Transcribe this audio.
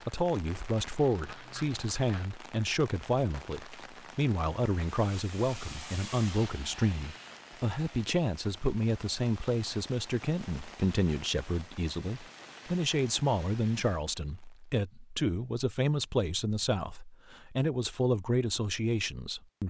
A tall youth rushed forward, seized his hand, and shook it violently, meanwhile uttering cries of welcome in an unbroken stream. "A happy chance has put me at the same place as Mr. Kenton," continued Shepard easily, "and a shade smaller than Charleston. It, too, was a famous place in the South, and it was full of great associations.